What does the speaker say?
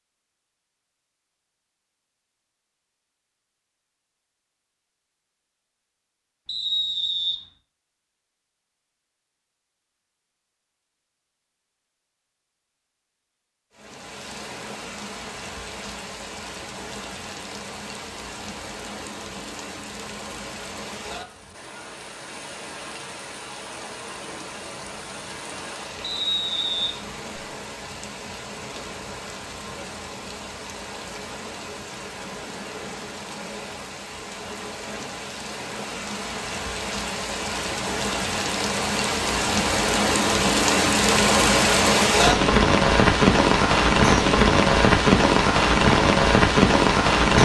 (no speech)